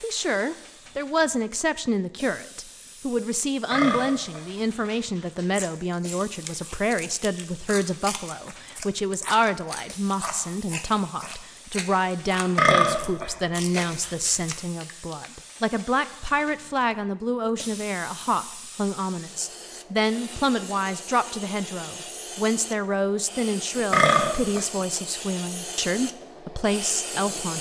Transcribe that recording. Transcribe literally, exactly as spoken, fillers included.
Be sure, there was an exception in the curate, who would receive unblenching the information that the meadow beyond the orchard was a prairie studded with herds of buffalo, which it was our delight, moccasined and tomahawked, to ride down with those whoops that announced the scenting of blood. Like a black pirate flag on the blue ocean of air, a hawk hung ominous. Then, plummet-wise, dropped to the hedgerow, whence there rose, thin and shrill, piteous voice of squealing. Orchard, a place elf-haunted.